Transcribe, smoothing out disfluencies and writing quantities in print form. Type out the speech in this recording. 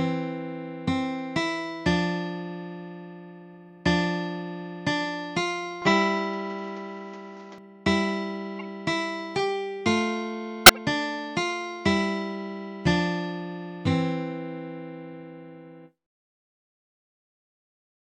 (no speech)